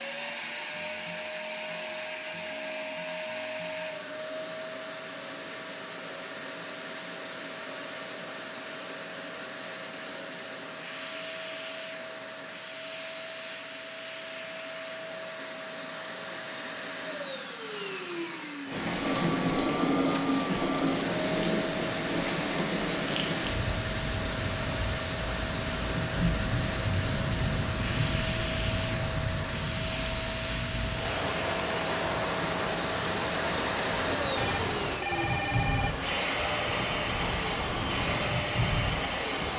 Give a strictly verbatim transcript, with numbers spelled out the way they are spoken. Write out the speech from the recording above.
(no speech)